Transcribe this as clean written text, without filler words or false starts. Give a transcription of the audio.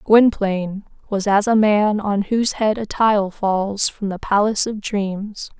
Gwynplaine was as a man on whose head a tile falls from the palace of dreams.